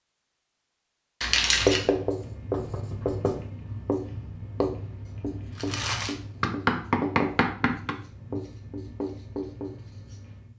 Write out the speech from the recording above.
(no speech)